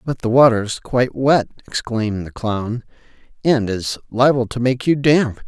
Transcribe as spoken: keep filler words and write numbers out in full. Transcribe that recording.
"But the water's quite wet," exclaimed the Clown, "and is liable to make you damp."